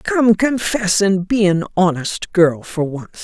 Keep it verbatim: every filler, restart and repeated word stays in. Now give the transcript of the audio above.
Come, confess and be an honest girl for once.